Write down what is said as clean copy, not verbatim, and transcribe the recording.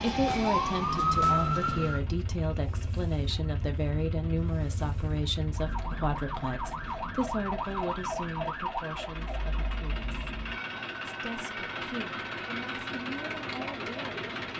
If it were attempted to offer here a detailed explanation of the varied and numerous operations of quadruplex, this article would assume the proportions of a treatise. Desperate Q, the most immortal all live.